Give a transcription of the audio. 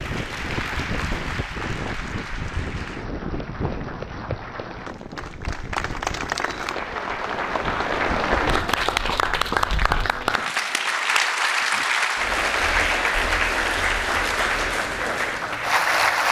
(no speech)